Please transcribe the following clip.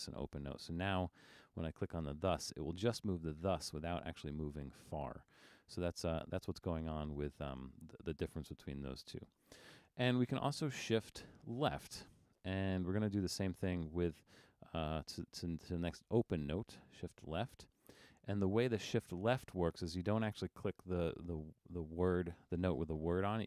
an open note. So now when I click on the thus, it will just move the thus without actually moving far. So that's what's going on with the difference between those two. And we can also shift left, and we're going to do the same thing with to the next open note, shift left. And the way the shift left works is you don't actually click the note with the word on it.